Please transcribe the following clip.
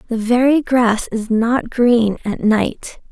The very grass is not green at night.